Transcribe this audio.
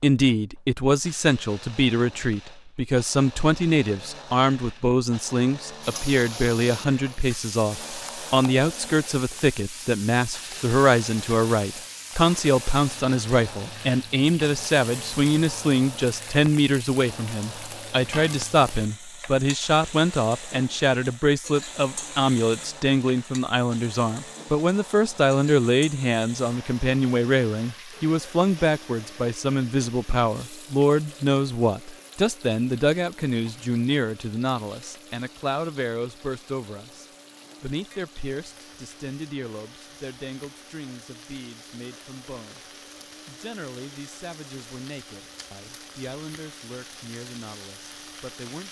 Indeed, it was essential to beat a retreat, because some 20 natives, armed with bows and slings, appeared barely 100 paces off, on the outskirts of a thicket that masked the horizon to our right. Conseil pounced on his rifle and aimed at a savage swinging a sling just 10 meters away from him. I tried to stop him, but his shot went off and shattered a bracelet of amulets dangling from the islander's arm. But when the first islander laid hands on the companionway railing, he was flung backwards by some invisible power, Lord knows what. Just then, the dugout canoes drew nearer to the Nautilus, and a cloud of arrows burst over us. Beneath their pierced, distended earlobes, there dangled strings of beads made from bone. Generally, these savages were naked. The islanders lurked near the Nautilus, but they weren't